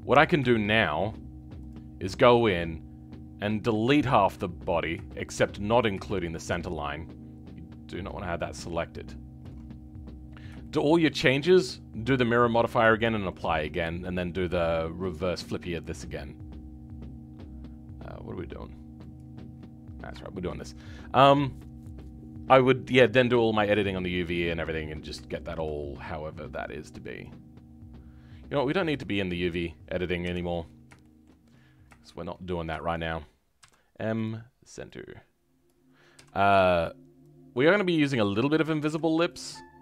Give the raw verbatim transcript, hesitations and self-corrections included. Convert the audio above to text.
What I can do now is go in and delete half the body, except not including the center line. You do not want to have that selected. Do all your changes, do the mirror modifier again and apply again, and then do the reverse flippy of this again. Uh, what are we doing? That's right, we're doing this. Um, I would, yeah, then do all my editing on the U V and everything and just get that all however that is to be. You know what, we don't need to be in the U V editing anymore. So we're not doing that right now. M center. Uh, we are going to be using a little bit of invisible lips.